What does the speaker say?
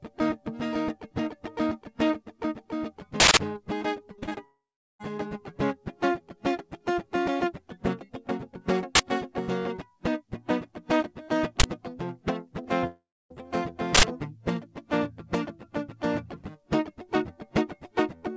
(no speech)